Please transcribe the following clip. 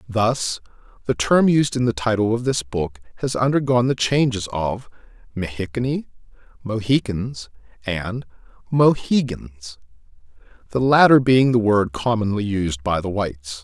Thus, the term used in the title of this book has undergone the changes of Mexicani, Mohicans, and Mohegans, the latter being the word commonly used by the whites.